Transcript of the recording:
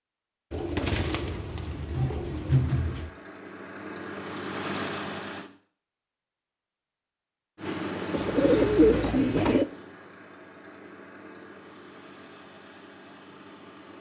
(no speech)